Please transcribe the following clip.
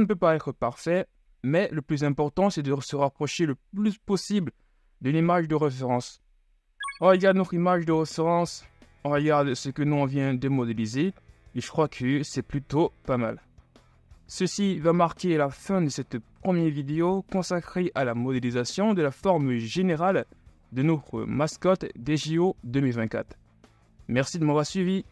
ne peut pas être parfait, mais le plus important, c'est de se rapprocher le plus possible de l'image de référence. On regarde notre image de référence, on regarde ce que nous on vient de modéliser, et je crois que c'est plutôt pas mal. Ceci va marquer la fin de cette première vidéo consacrée à la modélisation de la forme générale de notre mascotte des JO 2024. Merci de m'avoir suivi.